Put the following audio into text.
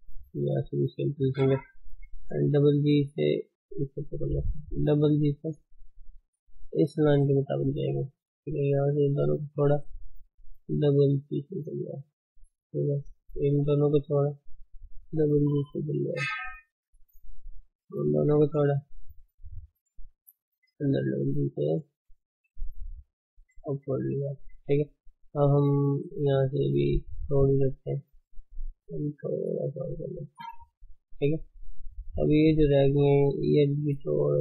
यहाँ से भी सेम चीज होंगे एंड डबल जी से इसे पकड़ना, डबल जी से इस लाइन के मुताबिक जाएंगे। ठीक है, यहाँ से इन दोनों को छोड़ा, डबल जी से चल जाए। ठीक है, इन दोनों को छोड़ा, डबल जी से चल जाए, इन दोनों को छोड़ा, अंदर डबल जी से अपवर्ड लिया। ठीक है, अब हम यहाँ से भी छोड़ देते हैं, थोड़ा सा कर लेते हैं। ठीक है, अब ये जो रह गए ये भी छोड़